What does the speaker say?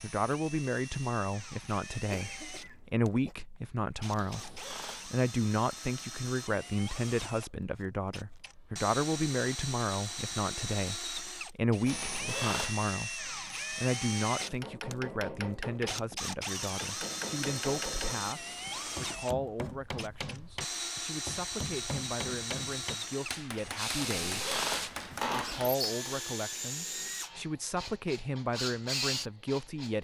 Your daughter will be married tomorrow, if not today. In a week, if not tomorrow. And I do not think you can regret the intended husband of your daughter. Your daughter will be married tomorrow, if not today. In a week, if not tomorrow. And I do not think you can regret the intended husband of your daughter. She would invoke the past, recall old recollections. She would supplicate him by the remembrance of guilty yet happy days. Recall old recollections. She would supplicate him by the remembrance of guilty yet